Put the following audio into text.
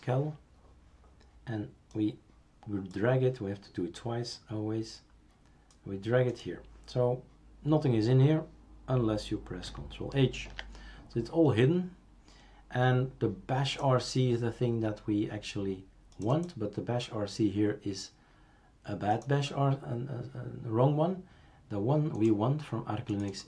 cal, and we drag it. We have to do it twice always. We drag it here. So nothing is in here unless you press Ctrl H. So it's all hidden, and the bash RC is the thing that we actually want, but the bash RC here is a bad bash, a wrong one. The one we want from Arch Linux